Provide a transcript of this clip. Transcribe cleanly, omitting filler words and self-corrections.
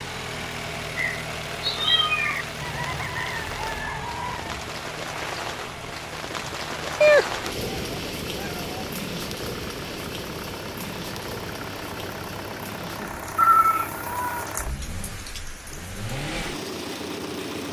(no speech)